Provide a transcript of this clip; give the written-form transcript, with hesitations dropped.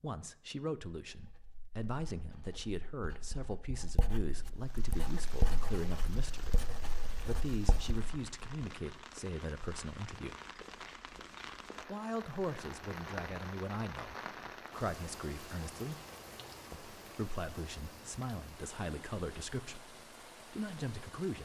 Once, she wrote to Lucian, advising him that she had heard several pieces of news likely to be useful in clearing up the mystery, but these she refused to communicate save at a personal interview. "Wild horses wouldn't drag out of me when I know," cried Miss Greaves earnestly. Replied Lucian, smiling at this highly colored description. "Do not jump to conclusions.